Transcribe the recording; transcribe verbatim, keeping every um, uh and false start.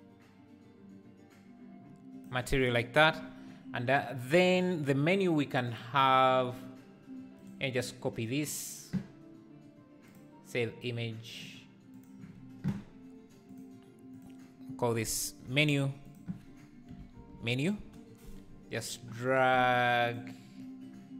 material like that. And uh, then the menu we can have, and just copy this, save image, call this menu, menu, just drag